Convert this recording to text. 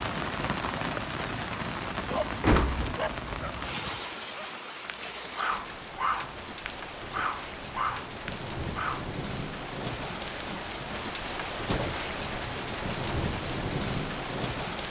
(no speech)